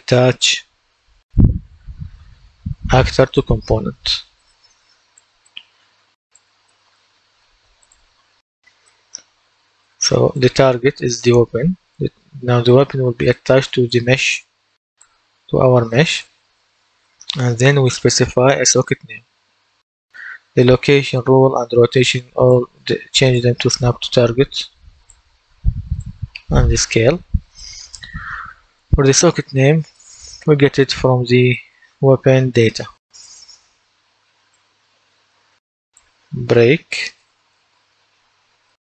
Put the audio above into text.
attach actor to component. So the target is the weapon. Now the weapon will be attached to the mesh, to our mesh, and then we specify a socket name. The location, rule, and rotation, all change them to snap to target, and the scale. For the socket name, we get it from the weapon data. Break